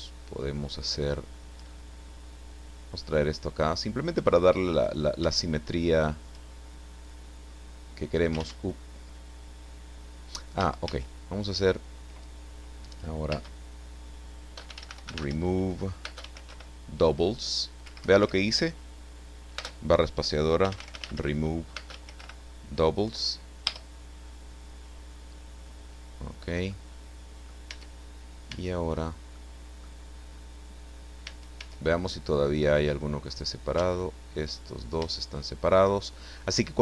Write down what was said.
podemos hacer, vamos a traer esto acá, simplemente para darle la simetría que queremos. Ok, vamos a hacer ahora remove doubles. Vea lo que hice, barra espaciadora, remove doubles. Ok, y ahora veamos si todavía hay alguno que esté separado. Estos dos están separados, así que